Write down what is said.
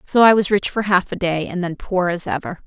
So I was rich for half a day and then poor as ever.